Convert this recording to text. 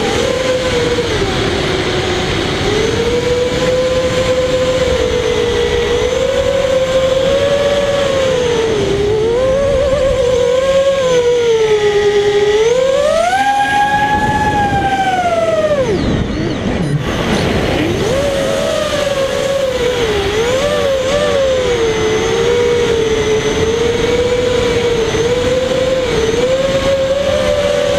(no speech)